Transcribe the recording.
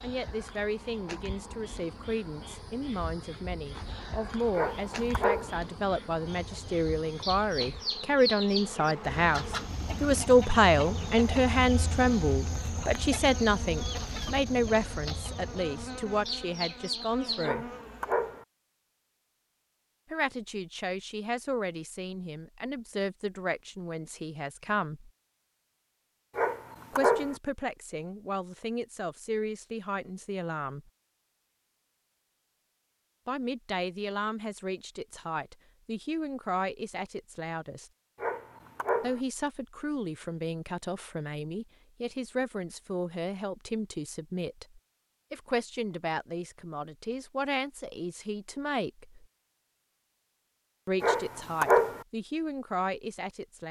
And yet this very thing begins to receive credence in the minds of many, of more as new facts are developed by the magisterial inquiry carried on inside the house. She was still pale, and her hands trembled, but she said nothing, made no reference, at least, to what she had just gone through. Her attitude shows she has already seen him and observed the direction whence he has come. Questions perplexing, while the thing itself seriously heightens the alarm. By midday the alarm has reached its height. The hue and cry is at its loudest. Though he suffered cruelly from being cut off from Amy, yet his reverence for her helped him to submit. If questioned about these commodities, what answer is he to make? Reached its height. The hue and cry is at its loudest.